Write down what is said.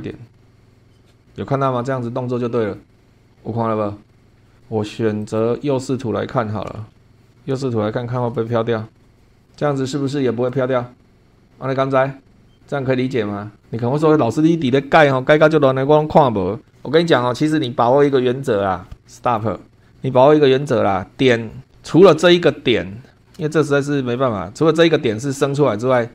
点，有看到吗？这样子动作就对了，有看了吧？我选择右视图来看好了，右视图来看看会不会飘掉，这样子是不是也不会飘掉？啊，你敢知？这样可以理解吗？你可能会说，老师你底咧改吼，改到就乱的，我拢看无。我跟你讲哦，其实你把握一个原则啊 ，stop， 你把握一个原则啦，点除了这一个点，因为这实在是没办法，除了这一个点是生出来之外，